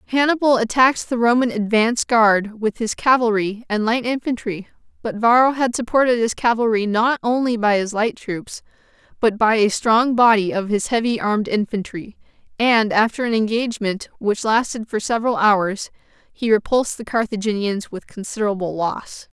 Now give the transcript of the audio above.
Hannibal attacked the Roman advance guard with his cavalry and light infantry, but Varro had supported his cavalry not only by his light troops, but by a strong body of his heavy armed infantry, and after an engagement which lasted for several hours, he repulsed the Carthaginians with considerable loss.